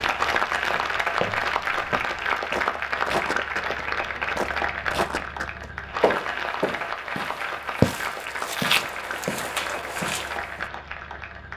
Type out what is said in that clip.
(no speech)